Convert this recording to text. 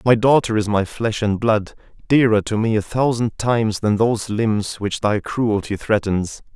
My daughter is my flesh and blood, dearer to me 1,000 times than those limbs which thy cruelty threatens.